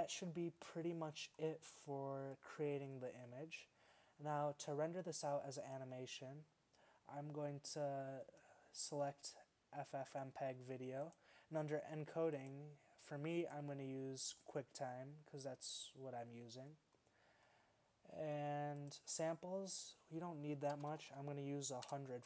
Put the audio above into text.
that should be pretty much it for creating the image. Now to render this out as an animation, I'm going to select FFmpeg video, and under encoding, for me I'm going to use QuickTime because that's what I'm using. And samples, you don't need that much. I'm going to use 100